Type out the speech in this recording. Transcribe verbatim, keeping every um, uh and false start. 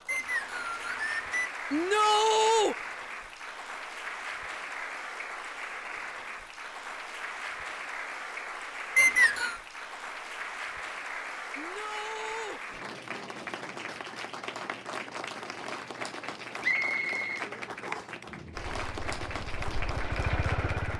No!